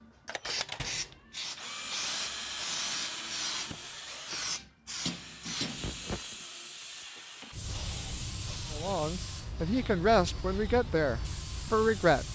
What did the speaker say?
So long, and he can rest when we get there. For regret.